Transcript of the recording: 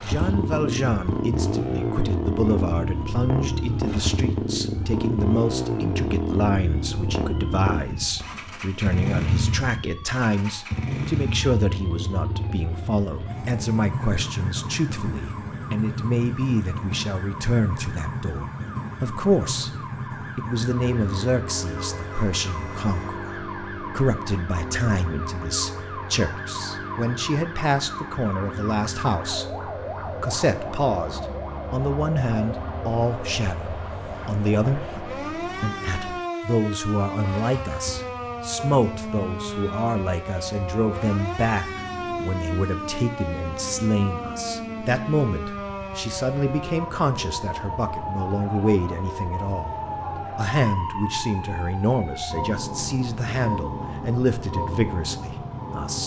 Jean Valjean instantly quitted the boulevard and plunged into the streets, taking the most intricate lines which he could devise, returning on his track at times to make sure that he was not being followed. Answer my questions truthfully, and it may be that we shall return to that door. Of course, it was the name of Xerxes, the Persian conqueror, corrupted by time into this Cherkis. When she had passed the corner of the last house, Cosette paused. On the one hand, all shadow. On the other, an atom. Those who are unlike us smote those who are like us and drove them back when they would have taken and slain us. That moment, she suddenly became conscious that her bucket no longer weighed anything at all. A hand, which seemed to her enormous, had just seized the handle and lifted it vigorously.